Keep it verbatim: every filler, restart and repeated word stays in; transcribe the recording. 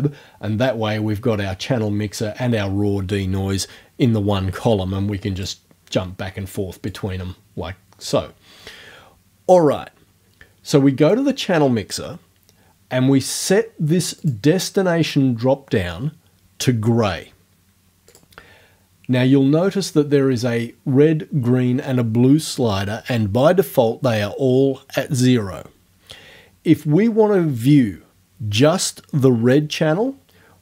and that way we've got our channel mixer and our raw denoise in the one column, and we can just jump back and forth between them like so. All right, so we go to the channel mixer and we set this destination drop down to grey. Now you'll notice that there is a red, green and a blue slider, and by default they are all at zero. If we want to view just the red channel,